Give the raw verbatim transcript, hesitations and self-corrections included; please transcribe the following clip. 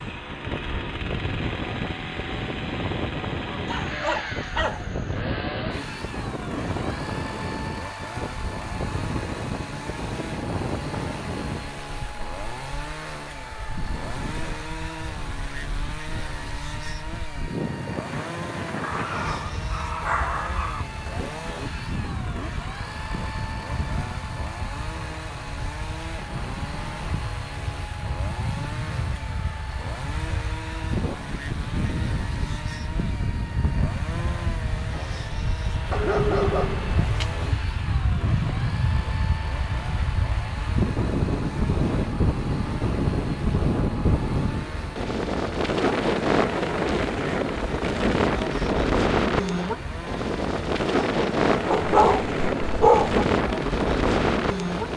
(no speech)